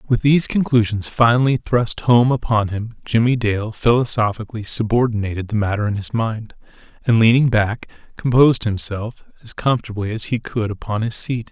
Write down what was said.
With these conclusions finally thrust home upon him, Jimmie Dale philosophically subordinated the matter in his mind, and leaning back, composed himself as comfortably as he could upon his seat.